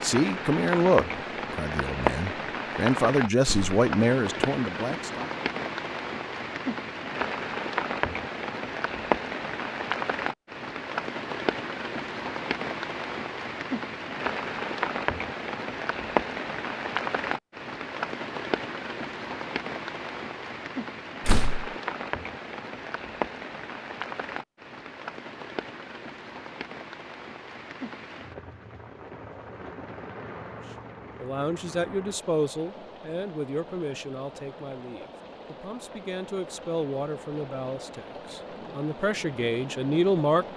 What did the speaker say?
See, come here and look, cried the old man. Grandfather Jesse's white mare has torn the black stock. The lounge is at your disposal, and with your permission, I'll take my leave. The pumps began to expel water from the ballast tanks. On the pressure gauge, a needle marked